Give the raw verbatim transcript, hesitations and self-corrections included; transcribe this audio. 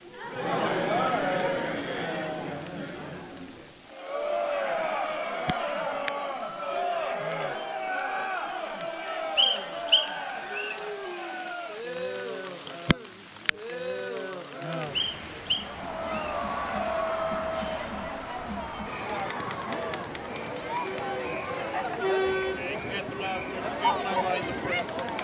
(no speech)